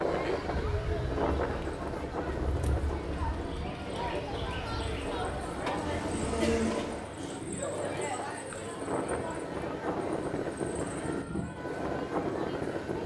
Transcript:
(no speech)